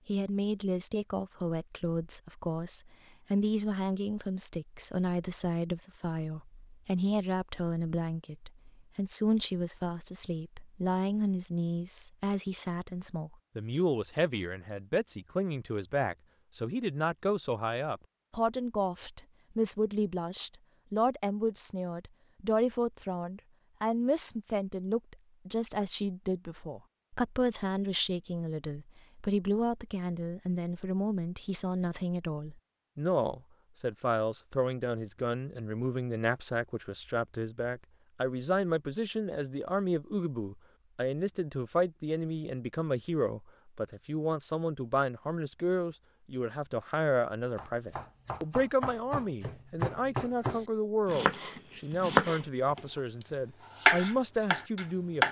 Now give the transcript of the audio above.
He had made Liz take off her wet clothes, of course, and these were hanging from sticks on either side of the fire, and he had wrapped her in a blanket, and soon she was fast asleep, lying on his knees as he sat and smoked. The mule was heavier and had Betsy clinging to his back, so he did not go so high up. Horton coughed, Miss Woodley blushed, Lord Elmwood sneered, Dorriforth frowned, and Miss Fenton looked just as she did before. Cuthbert's hand was shaking a little, but he blew out the candle, and then for a moment he saw nothing at all. "No," said Files, throwing down his gun and removing the knapsack which was strapped to his back. "I resigned my position as the army of Urubu. I enlisted to fight the enemy and become a hero, but if you want someone to bind harmless girls, you will have to hire another private. We'll break up my army, and then I cannot conquer the world." She now turned to the officers and said, "I must ask you to do me a